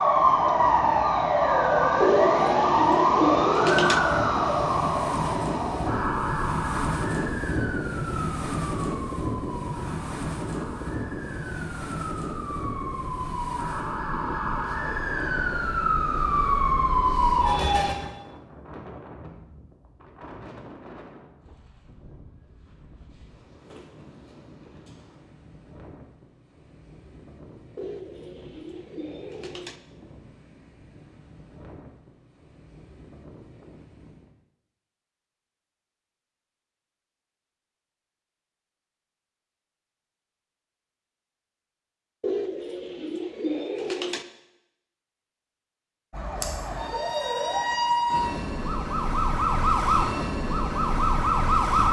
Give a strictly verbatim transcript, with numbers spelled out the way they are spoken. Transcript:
(no speech)